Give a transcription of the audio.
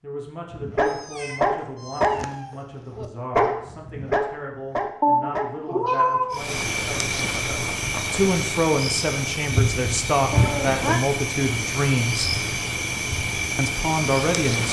There was much of the beautiful, much of the wanton, much of the bizarre, something of the terrible, and not a little of that which might have been. To and fro in the seven chambers there stalked that multitude of dreams, and pawned already in this